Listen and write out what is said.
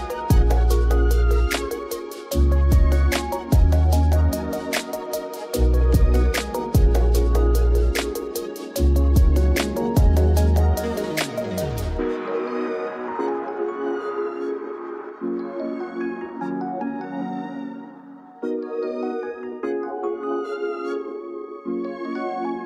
(no speech)